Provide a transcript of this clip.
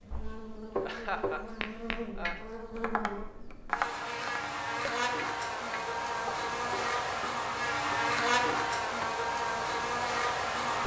uh,